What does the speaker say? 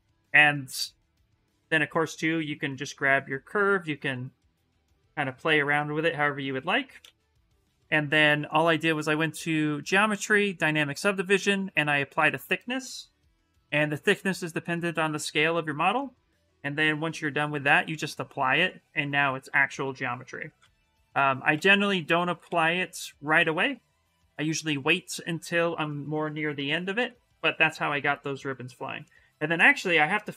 And then, of course, too, you can just grab your curve. You can kind of play around with it however you would like. And then all I did was I went to Geometry, Dynamic Subdivision, and I applied a thickness. And the thickness is dependent on the scale of your model. And then once you're done with that, you just apply it, and now it's actual geometry. I generally don't apply it right away. I usually wait until I'm more near the end of it, but that's how I got those ribbons flying. And then actually, I have to